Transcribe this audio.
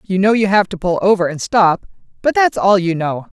You know you have to pull over and stop, but that's all you know.